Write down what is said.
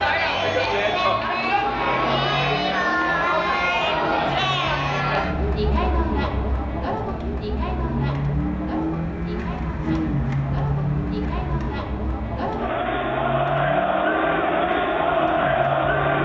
(no speech)